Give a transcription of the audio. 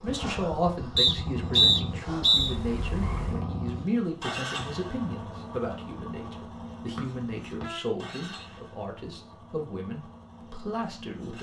Mr. Shaw often thinks he is presenting true human nature when he is merely presenting his opinions about human nature. The human nature of soldiers, of artists, of women, plastered with